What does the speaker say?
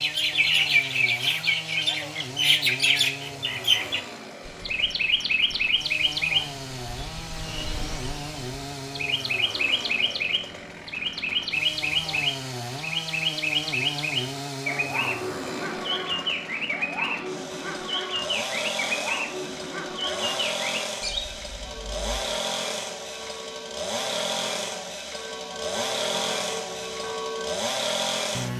(no speech)